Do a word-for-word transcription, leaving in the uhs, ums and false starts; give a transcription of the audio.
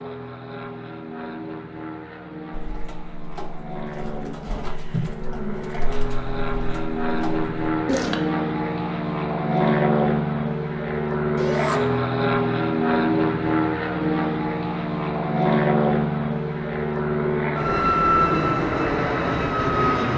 (no speech)